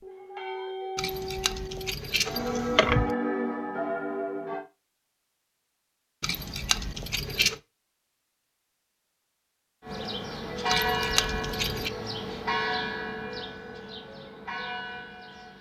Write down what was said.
(no speech)